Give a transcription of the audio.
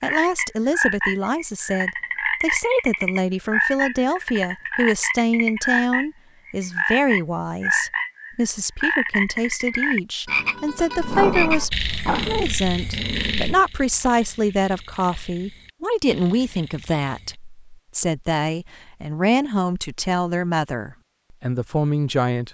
At last Elizabeth Eliza said, "They say that the lady from Philadelphia, who is staying in town, is very wise." Mrs. Peterkin tasted each, and said the flavor was pleasant, but not precisely that of coffee. "Why didn't we think of that?" said they, and ran home to tell their mother. And the foaming giant